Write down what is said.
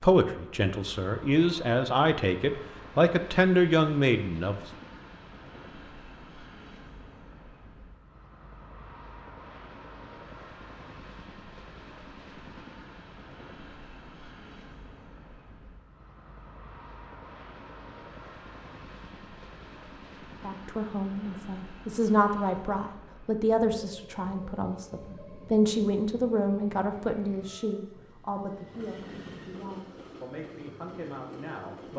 Poetry, gentle sir, is, as I take it, like a tender young maiden of Back to her home and said, "This is not the right bride. Let the other sister try and put on the slipper." Then she went into the room and got her foot into his shoe, all but the heel, and he won. Well, make me hunt him out now.